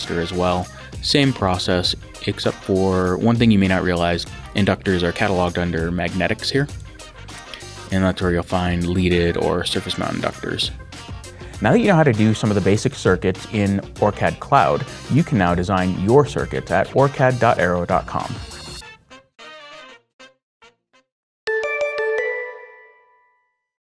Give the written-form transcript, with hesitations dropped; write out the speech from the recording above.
as well. Same process, except for one thing you may not realize, inductors are cataloged under magnetics here, and that's where you'll find leaded or surface mount inductors. Now that you know how to do some of the basic circuits in OrCAD Cloud, you can now design your circuits at orcad.aero.com.